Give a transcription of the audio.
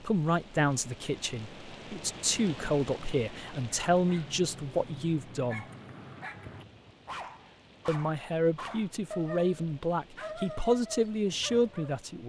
Come right down to the kitchen. It's too cold up here, and tell me just what you've done. And my hair a beautiful raven black. He positively assured me that it